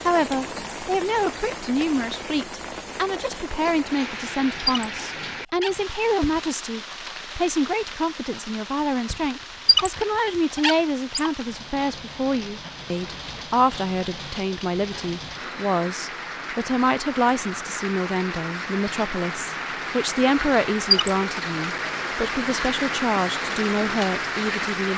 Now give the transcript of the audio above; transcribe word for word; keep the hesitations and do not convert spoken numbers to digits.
However, they have now equipped a numerous fleet and are just preparing to make a descent upon us. And His Imperial Majesty, placing great confidence in your valour and strength, has commanded me to lay this account of his affairs before you. After I had obtained my liberty, was that I might have license to see Mildendo, the metropolis, which the Emperor easily granted me, but with the special charge to do no hurt either to the